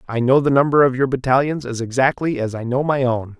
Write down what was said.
I know the number of your battalions as exactly as I know my own.